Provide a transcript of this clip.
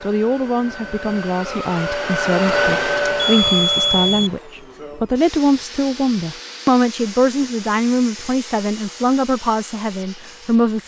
So the older ones have become glassy-eyed and seldom speak. Winking is the style language, but the little ones still wonder. For a moment she had burst into the dining room of 27 and flung up her paws to heaven, her most